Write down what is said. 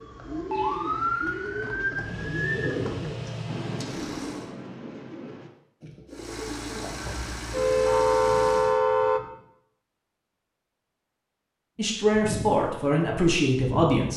Rare sport for an appreciative audience.